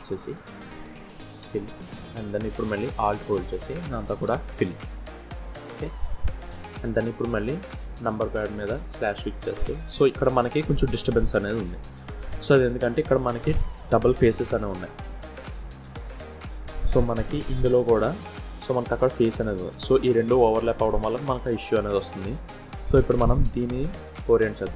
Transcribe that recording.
చేసి fill and then ఇప్పుడు మళ్ళీ ఆల్ట్ హోల్డ్ చేసి దాంతో కూడా ఫిల్. ఓకే, అండ్ దెన్ ఇప్పుడు మళ్ళీ నంబర్ ప్యాడ్ మీద స్లాష్ క్లిక్ చేస్తే సో ఇక్కడ మనకి కొంచెం డిస్టర్బెన్స్ అనేది ఉంది. సో అది ఎందుకంటే ఇక్కడ మనకి డబుల్ ఫేసెస్ అనేవి ఉన్నాయి. సో మనకి ఇందులో కూడా సో మనకి అక్కడ ఫేస్ అనేది సో ఈ రెండు ఓవర్లాప్ అవ్వడం వల్ల మనకు ఇష్యూ అనేది వస్తుంది. సో ఇప్పుడు మనం దీన్ని ఓరియంట్ చేద్దాం.